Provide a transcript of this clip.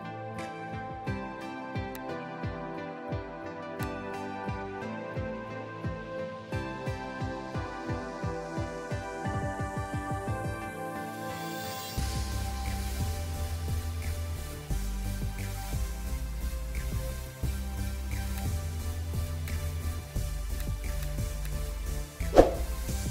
(no speech)